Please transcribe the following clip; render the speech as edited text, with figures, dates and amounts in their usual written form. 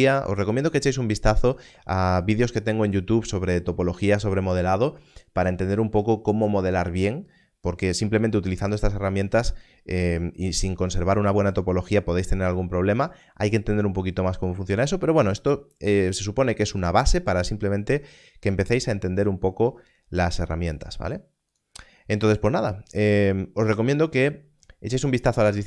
Os recomiendo que echéis un vistazo a vídeos que tengo en YouTube sobre topología, sobre modelado, para entender un poco cómo modelar bien, porque simplemente utilizando estas herramientas y sin conservar una buena topología podéis tener algún problema. Hay que entender un poquito más cómo funciona eso, pero bueno, esto se supone que es una base para simplemente que empecéis a entender un poco las herramientas, ¿vale? Entonces, pues nada, os recomiendo que echéis un vistazo a las